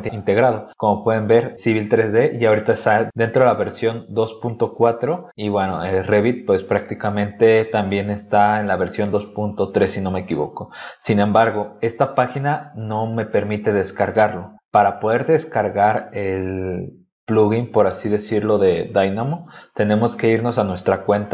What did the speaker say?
integrado. Como pueden ver, Civil 3D y ahorita está dentro de la versión 2.4 y bueno, Revit pues prácticamente también está en la versión 2.3 si no me equivoco. Sin embargo, esta página no me permite descargarlo. Para poder descargar el plugin, por así decirlo, de Dynamo, tenemos que irnos a nuestra cuenta